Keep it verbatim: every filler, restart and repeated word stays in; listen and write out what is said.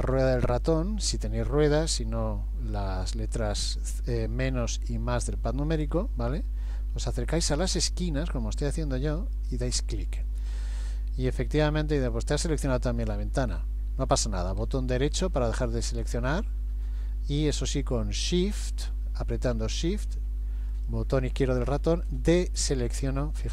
rueda del ratón, si tenéis ruedas, si no las letras eh, menos y más del pad numérico, ¿vale? Os acercáis a las esquinas, como estoy haciendo yo, y dais clic. Y efectivamente, pues te ha seleccionado también la ventana. No pasa nada, botón derecho para dejar de seleccionar, y eso sí, con Shift, apretando Shift, botón izquierdo del ratón, deselecciono, fíjate.